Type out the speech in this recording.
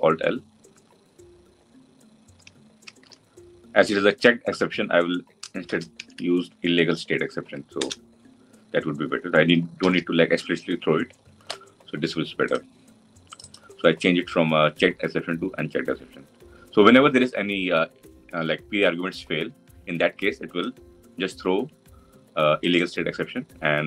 Alt-L. As it is a checked exception, I will instead use illegal state exception. So that would be better. I don't need to like explicitly throw it. So this was better. So I change it from checked exception to unchecked exception. So whenever there is any like P arguments fail, in that case, it will just throw illegal state exception and